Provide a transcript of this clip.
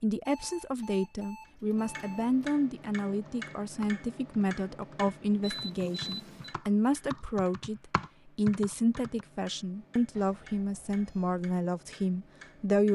In the absence of data, we must abandon the analytic or scientific method of investigation and must approach it in the synthetic fashion. I don't love him as more than I loved him, though you